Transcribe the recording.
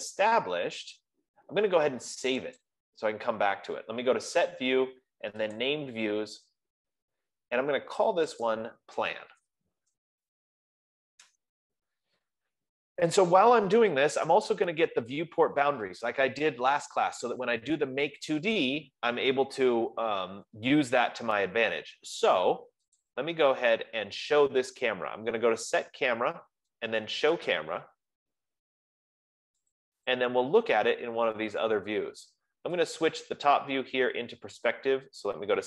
established, I'm going to go ahead and save it so I can come back to it. Let me go to set view and then named views. And I'm going to call this one plan. And so while I'm doing this, I'm also going to get the viewport boundaries like I did last class so that when I do the make 2D, I'm able to use that to my advantage. So let me go ahead and show this camera. I'm going to go to set camera and then show camera. And then we'll look at it in one of these other views. I'm going to switch the top view here into perspective. So let me go to